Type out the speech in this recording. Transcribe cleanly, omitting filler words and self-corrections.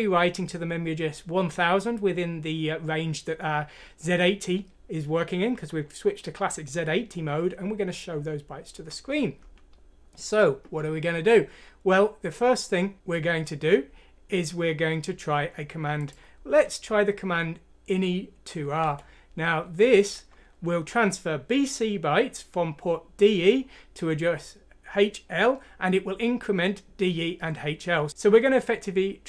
writing to the MemBGS 1000 within the range that Z80 is working in, because we've switched to classic Z80 mode, and we're going to show those bytes to the screen. So what are we going to do? Well, the first thing we're going to do is we're going to try a command. Let's try the command ini2r. Now this will transfer BC bytes from port DE to address HL, and it will increment DE and HL. So we're going to effectively